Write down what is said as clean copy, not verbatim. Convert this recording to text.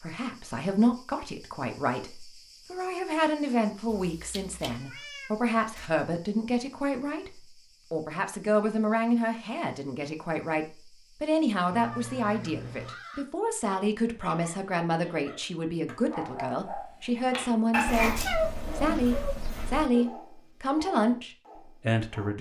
Perhaps I have not got it quite right, for I have had an eventful week since then. Or perhaps Herbert didn't get it quite right. Or perhaps the girl with the meringue in her hair didn't get it quite right. But anyhow, that was the idea of it. Before Sally could promise her grandmother Great she would be a good little girl, she heard someone say, "Sally, Sally, come to lunch." And to